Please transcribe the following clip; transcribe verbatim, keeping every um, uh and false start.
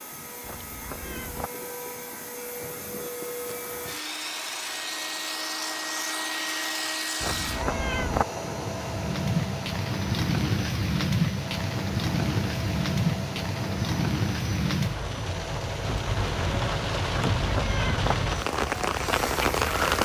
(no speech)